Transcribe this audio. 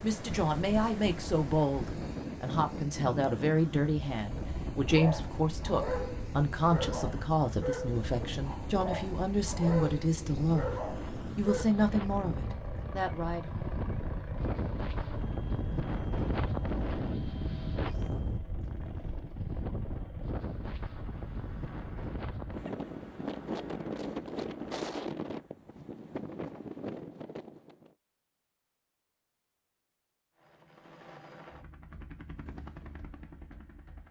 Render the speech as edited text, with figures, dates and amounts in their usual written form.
"Mr. John, may I make so bold?" And Hopkins held out a very dirty hand, which James of course took, unconscious of the cause of this new affection. "John, if you understand what it is to love, you will say nothing more of it. That ride home."